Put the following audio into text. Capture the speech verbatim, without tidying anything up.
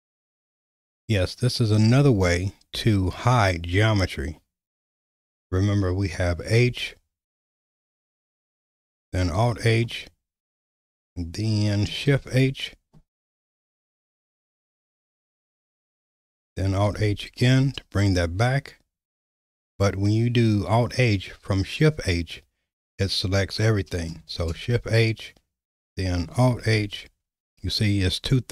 Yes, this is another way to hide geometry. Remember, we have H, then Alt H, then Shift H, then Alt H again to bring that back. But when you do Alt H from Shift H, it selects everything. So Shift H, then Alt H, you see it's two